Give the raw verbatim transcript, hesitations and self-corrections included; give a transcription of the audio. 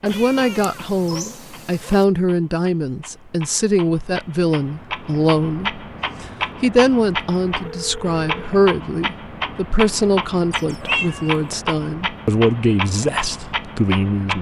And when I got home, I found her in diamonds and sitting with that villain alone. He then went on to describe hurriedly the personal conflict with Lord Stine. What gave zest to the amusement.